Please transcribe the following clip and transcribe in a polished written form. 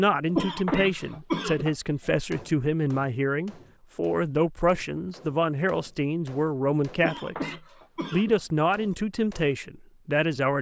not into temptation, said his confessor to him in my hearing. For, though Prussians, the von Harrelsteins were Roman Catholics. Lead us not into temptation. That is our